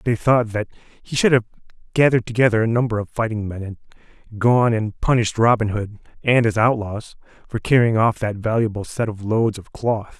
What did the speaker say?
They thought that he should have gathered together a number of fighting men and gone and punished Robin Hood and his outlaws for carrying off that valuable set of loads of cloth.